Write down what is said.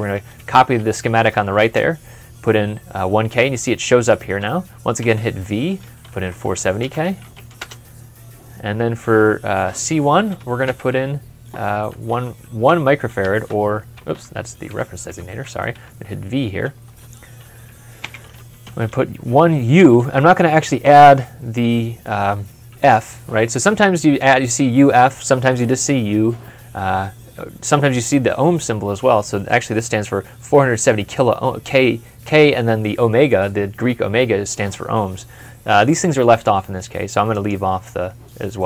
We're going to copy the schematic on the right there, put in 1K, and you see it shows up here now. Once again, hit V, put in 470K. And then for C1, we're going to put in 1 microfarad, or, oops, that's the reference designator, sorry. I'm going to hit V here. I'm going to put 1 U. I'm not going to actually add the F, right? So sometimes you see UF, sometimes you just see U. Sometimes you see the ohm symbol as well. So actually this stands for 470 K, and then the omega, the Greek omega, stands for ohms. These things are left off in this case, so I'm going to leave off the as well.